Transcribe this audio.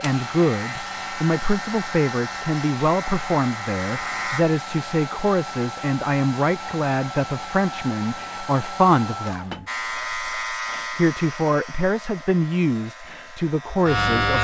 and good, and my principal favorites can be well performed there, that is to say choruses, and I am right glad that the Frenchmen are fond of them. Heretofore Paris has been used to the choruses of